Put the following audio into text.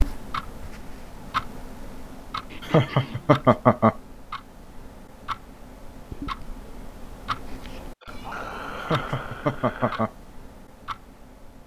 (no speech)